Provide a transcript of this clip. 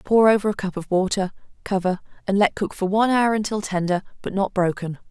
Pour over a cup of water, cover, and let cook for 1 hour until tender but not broken.